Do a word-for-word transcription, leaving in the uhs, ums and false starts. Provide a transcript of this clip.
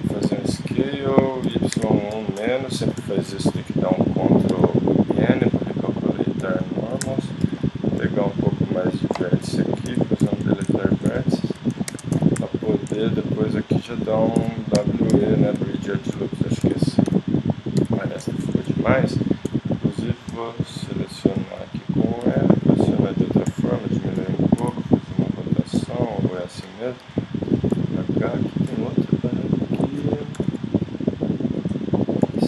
Vou fazer um scale, y um menos, sempre faz isso, tem que dar um control N para recalcular normals, pegar um pouco mais de vértice aqui, fazer um deletar vértices, para poder depois aqui já dar um W E, né, Bridge Edge Loops. Acho que esse parece que ficou demais. Inclusive vou selecionar aqui com o E, pressionar de outra forma, diminuir um pouco, fazer uma rotação, ou é assim mesmo. Pra cá, aqui tem outra barra aqui.